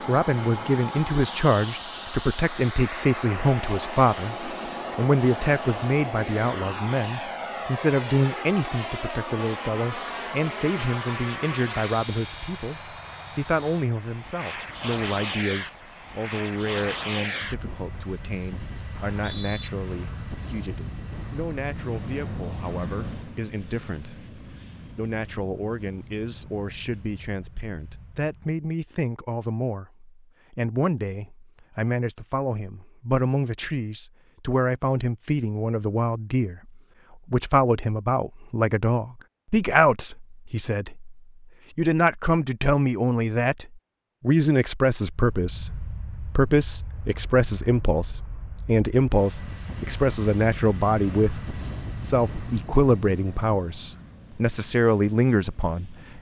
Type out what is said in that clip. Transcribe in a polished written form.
Robin was given into his charge to protect and take safely home to his father, and when the attack was made by the outlaw's men, instead of doing anything to protect the little fellow and save him from being injured by Robin Hood's people, he thought only of himself. Noble ideas, although rare and difficult to attain, are not naturally fugitive. No natural vehicle, however, is indifferent. No natural organ is or should be transparent. That made me think all the more, and one day I managed to follow him, but among the trees, to where I found him feeding one of the wild deer, which followed him about like a dog. "Speak out," he said. "You did not come to tell me only that." Reason expresses purpose. Purpose expresses impulse, and impulse expresses a natural body with self-equilibrating powers, necessarily lingers upon